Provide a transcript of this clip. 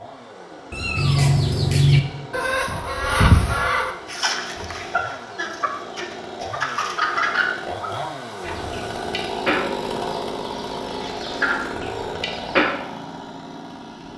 (no speech)